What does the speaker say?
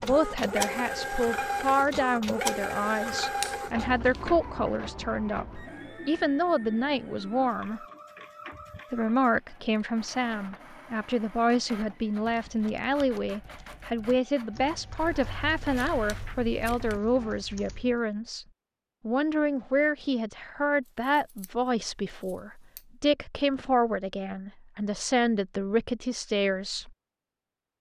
Both had their hats pulled far down over their eyes and had their coat collars turned up, even though the night was warm. The remark came from Sam, after the boys who had been left in the alleyway had waited the best part of half an hour for the elder Rover's reappearance. Wondering where he had heard that voice before, Dick came forward again and ascended the rickety stairs.